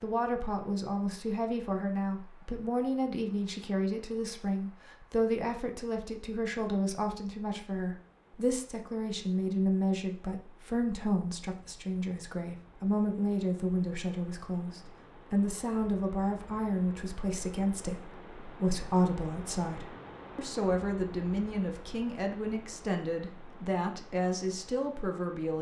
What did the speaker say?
The water pot was almost too heavy for her now, but morning and evening she carried it to the spring, though the effort to lift it to her shoulder was often too much for her. This declaration, made in a measured but firm tone, struck the stranger as grave. A moment later the window shutter was closed, and the sound of a bar of iron which was placed against it was audible outside. Wheresoever the dominion of King Edwin extended, that, as is still proverbially